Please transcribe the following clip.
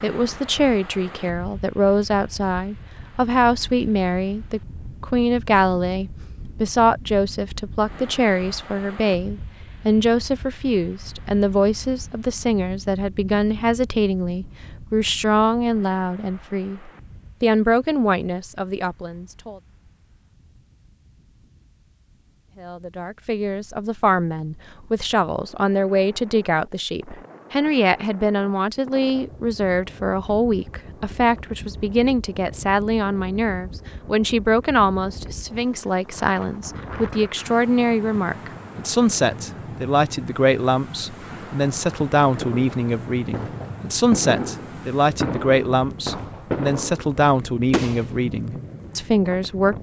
It was the cherry tree carol that rose outside, of how sweet Mary, the Queen of Galilee, besought Joseph to pluck the cherries for her babe, and Joseph refused, and the voices of the singers that had begun hesitatingly grew strong and loud and free. The unbroken whiteness of the uplands told hill the dark figures of the farm men with shovels on their way to dig out the sheep. Henriette had been unwontedly reserved for a whole week, a fact which was beginning to get sadly on my nerves, when she broke an almost sphinx-like silence with the extraordinary remark. At sunset, they lighted the great lamps and then settled down to an evening of reading. At sunset, they lighted the great lamps and then settled down to an evening of reading. His fingers worked